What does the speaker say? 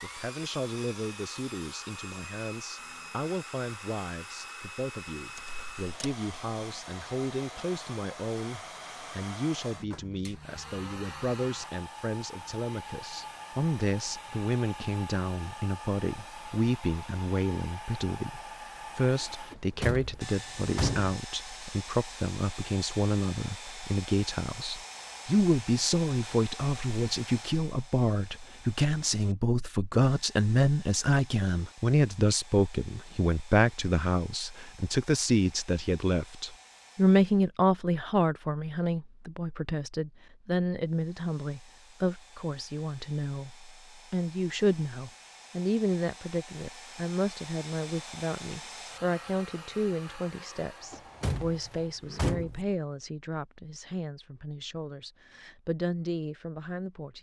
If heaven shall deliver the suitors into my hands, I will find wives for both of you, will give you house and holding close to my own, and you shall be to me as though you were brothers and friends of Telemachus." On this, the women came down in a body, weeping and wailing bitterly. First, they carried the dead bodies out and propped them up against one another in the gatehouse. "You will be sorry for it afterwards if you kill a bard. You can sing both for gods and men as I can." When he had thus spoken, he went back to the house and took the seeds that he had left. "You're making it awfully hard for me, honey," the boy protested, then admitted humbly, "Of course you want to know. And you should know. And even in that predicament, I must have had my wits about me, for I counted 2 in 20 steps." The boy's face was very pale as he dropped his hands from Penny's shoulders, but Dundee, from behind the porch,